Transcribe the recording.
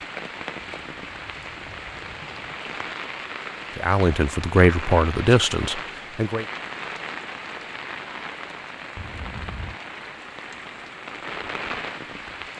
to Allington for the greater part of the distance. And great.